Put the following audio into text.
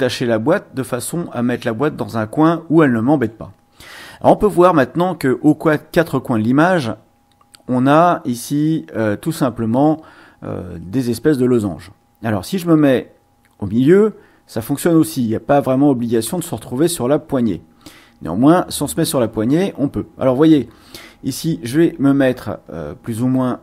cacher la boîte de façon à mettre la boîte dans un coin où elle ne m'embête pas. Alors on peut voir maintenant que aux 4 coins de l'image, on a ici tout simplement des espèces de losanges. Alors si je me mets au milieu, ça fonctionne aussi. Il n'y a pas vraiment obligation de se retrouver sur la poignée. Néanmoins, si on se met sur la poignée, on peut. Alors voyez, ici je vais me mettre plus ou moins